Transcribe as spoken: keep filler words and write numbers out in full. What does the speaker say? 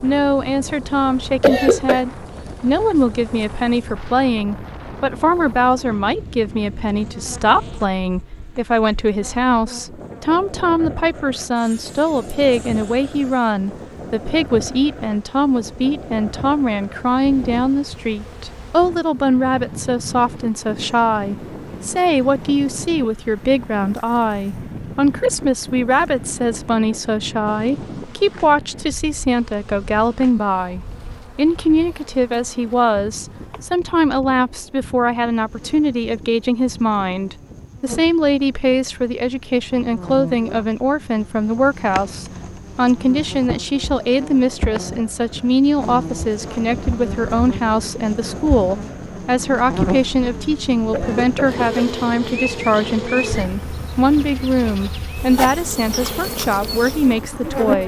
No, answered Tom, shaking his head. No one will give me a penny for playing, but Farmer Bowser might give me a penny to stop playing if I went to his house. Tom Tom the piper's son stole a pig and away he run. The pig was eat and Tom was beat and Tom ran crying down the street. Oh, little Bun Rabbit, so soft and so shy, say, what do you see with your big round eye? On Christmas we rabbits, says Bunny so shy, keep watch to see Santa go galloping by. Incommunicative as he was, some time elapsed before I had an opportunity of gauging his mind. The same lady pays for the education and clothing of an orphan from the workhouse, on condition that she shall aid the mistress in such menial offices connected with her own house and the school, as her occupation of teaching will prevent her having time to discharge in person. One big room, and that is Santa's workshop, where he makes the toys.